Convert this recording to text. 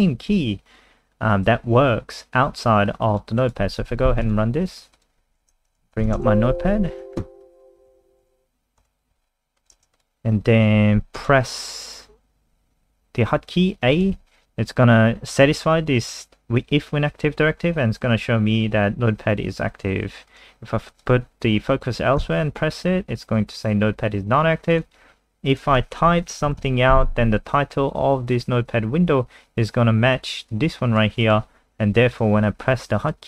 same key that works outside of the notepad. So if I go ahead and run this, bring up my notepad, and then press the hotkey A, it's gonna satisfy this if when active directive, and it's gonna show me that notepad is active. If I put the focus elsewhere and press it, it's going to say notepad is not active. If I type something out, then the title of this notepad window is gonna match this one right here, and therefore when I press the hotkey